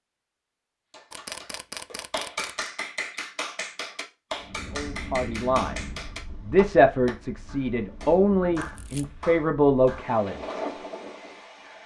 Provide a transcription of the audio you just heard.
Party line. This effort succeeded only in favorable localities.